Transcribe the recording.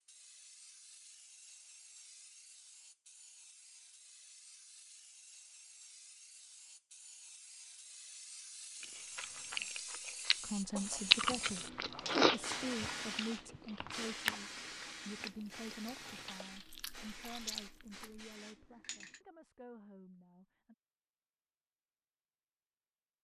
Contents of the kettle. A stew of meat and potatoes, which had been taken off the fire and turned out into a yellow platter. I think I must go home now.